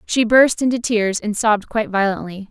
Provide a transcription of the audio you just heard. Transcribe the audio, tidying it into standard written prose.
She burst into tears and sobbed quite violently.